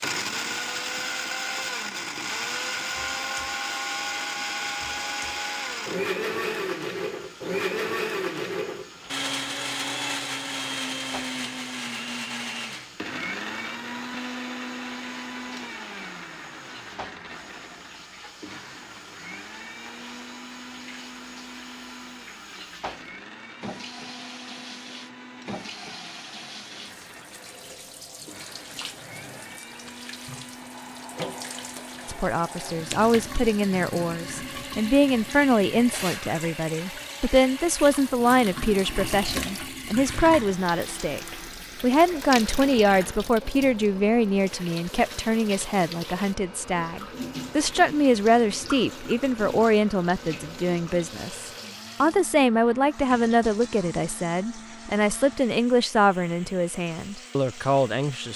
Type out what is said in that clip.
Officers always putting in their oars and being infernally insolent to everybody. But then this wasn't the line of Peter's profession, and his pride was not at stake. We hadn't gone 20 yards before Peter drew very near to me and kept turning his head like a hunted stag. This struck me as rather steep, even for Oriental methods of doing business. All the same, I would like to have another look at it, I said, and I slipped an English sovereign into his hand. People are called anxious